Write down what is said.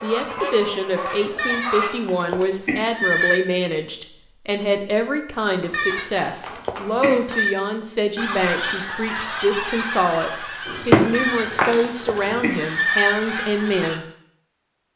The exhibition of 1851 was admirably managed, and had every kind of success. Lo, to yon sedgy bank he creeps disconsolate. His numerous foes surround him, hounds and men.